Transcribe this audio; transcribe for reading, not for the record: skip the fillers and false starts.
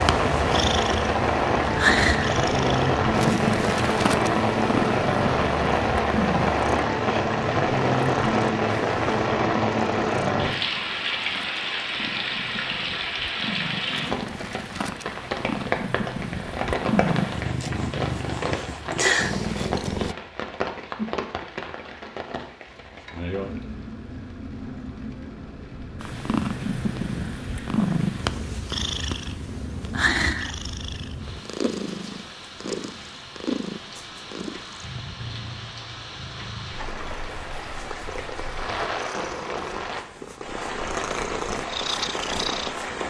(no speech)